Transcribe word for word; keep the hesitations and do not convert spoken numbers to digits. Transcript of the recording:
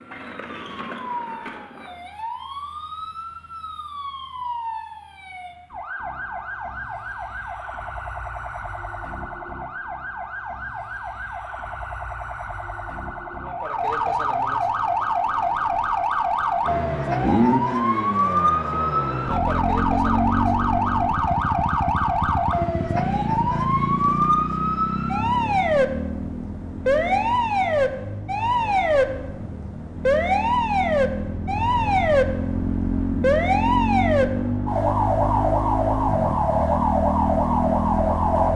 (no speech)